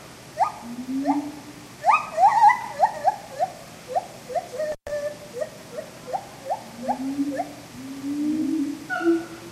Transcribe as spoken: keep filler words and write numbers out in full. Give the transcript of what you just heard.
(no speech)